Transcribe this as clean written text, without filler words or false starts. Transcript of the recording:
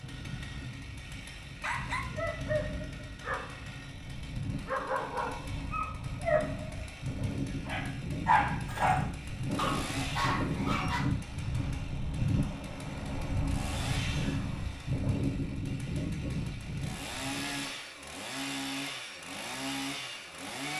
(no speech)